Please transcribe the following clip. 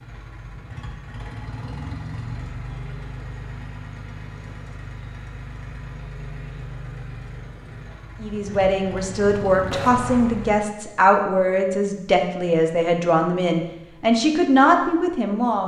Evie's wedding were still at work, tossing the guests outwards as deftly as they had drawn them in, and she could not be with him long.